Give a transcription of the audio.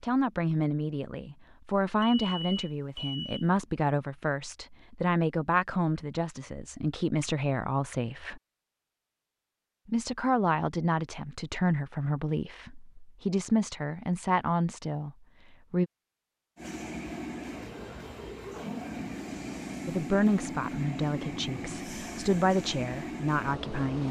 Tell not bring him in immediately, for if I am to have an interview with him, it must be got over first, that I may go back home to the justices and keep Mr. Hare all safe." Mr. Carlyle did not attempt to turn her from her belief. He dismissed her and sat on still, with a burning spot on her delicate cheeks, stood by the chair, not occupying it.